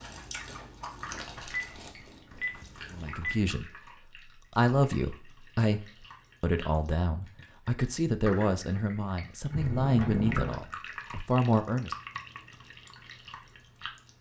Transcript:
My confusion. I love you. I put it all down. I could see that there was, in her mind, something lying beneath it all, a far more earnest.